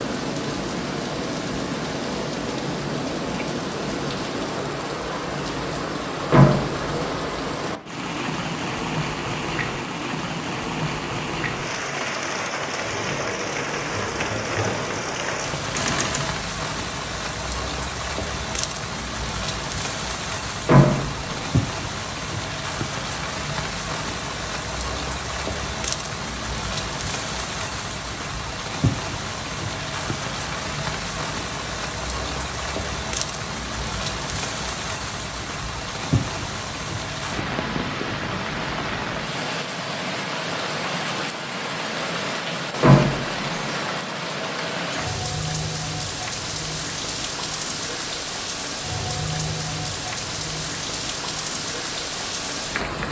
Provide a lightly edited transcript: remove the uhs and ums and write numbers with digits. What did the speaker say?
(no speech)